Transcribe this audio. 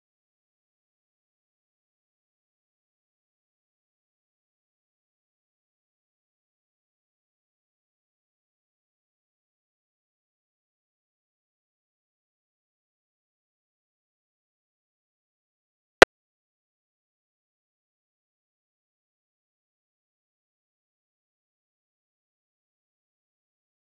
(no speech)